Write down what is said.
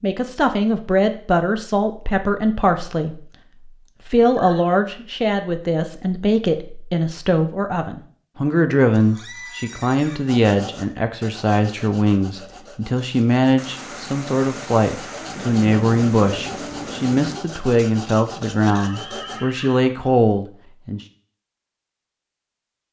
Make a stuffing of bread, butter, salt, pepper, and parsley. Fill a large shad with this and bake it in a stove or oven. Hunger-driven, she climbed to the edge and exercised her wings until she managed some sort of flight to a neighboring bush. She missed the twig and fell to the ground, where she lay cold and